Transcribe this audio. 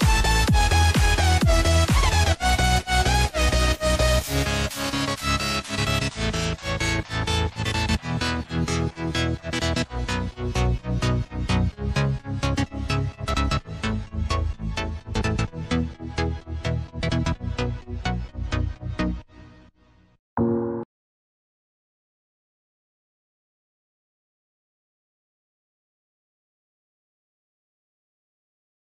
(no speech)